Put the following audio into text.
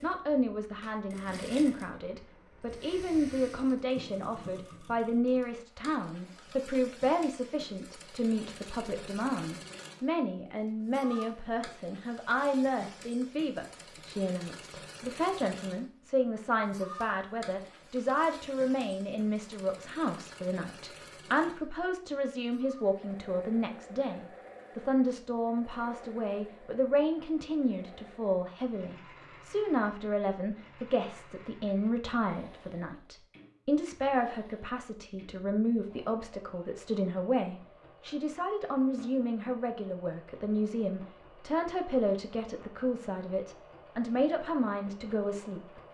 Not only was the hand-in-hand inn crowded, but even the accommodation offered by the nearest towns had proved barely sufficient to meet the public demand. "Many and many a person have I nursed in fever," she announced. The fair gentleman, seeing the signs of bad weather, desired to remain in Mr. Rook's house for the night, and proposed to resume his walking tour the next day. The thunderstorm passed away, but the rain continued to fall heavily. Soon after 11, the guests at the inn retired for the night. In despair of her capacity to remove the obstacle that stood in her way, she decided on resuming her regular work at the museum, turned her pillow to get at the cool side of it, and made up her mind to go asleep.